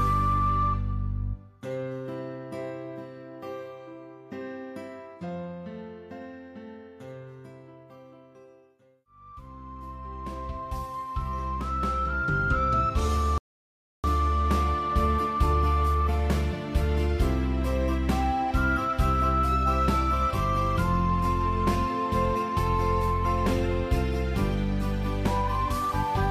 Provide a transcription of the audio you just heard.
(no speech)